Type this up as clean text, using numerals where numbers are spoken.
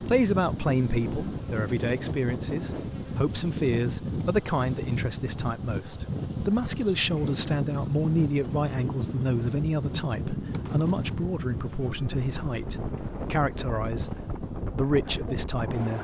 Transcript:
Plays about plain people, their everyday experiences, hopes and fears are the kind that interest this type most. The muscular's shoulders stand out more nearly at right angles than those of any other type and are much broader in proportion to his height, characterise the rich of this type in their